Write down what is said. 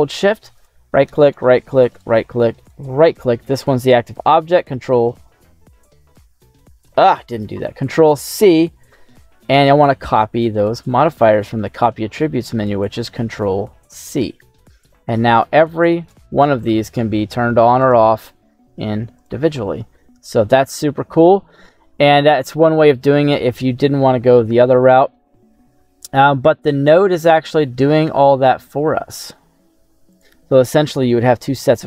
Hold shift, right click, right click, right click, right click. This one's the active object. Control, didn't do that. Control C, and I want to copy those modifiers from the copy attributes menu, which is Control C. And now every one of these can be turned on or off individually. So that's super cool. And that's one way of doing it if you didn't want to go the other route. But the node is actually doing all that for us. So essentially you would have two sets